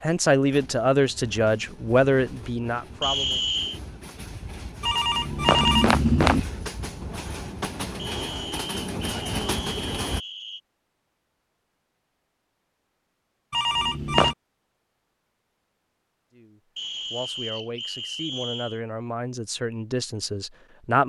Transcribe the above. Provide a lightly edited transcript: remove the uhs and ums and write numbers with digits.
Hence I leave it to others to judge whether it be not probable. Whilst we are awake, succeed one another in our minds at certain distances, not